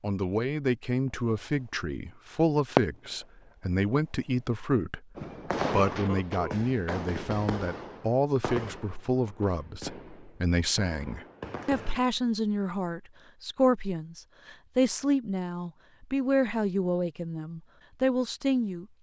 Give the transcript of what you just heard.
On the way they came to a fig tree full of figs, and they went to eat the fruit. But when they got near, they found that all the figs were full of grubs, and they sang, "You have passions in your heart, scorpions. They sleep now. Beware how you awaken them. They will sting you.